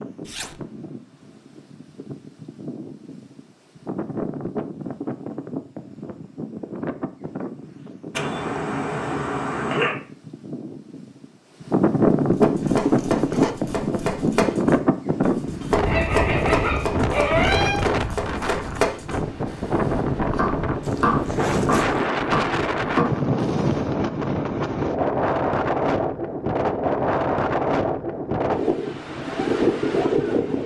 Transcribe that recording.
(no speech)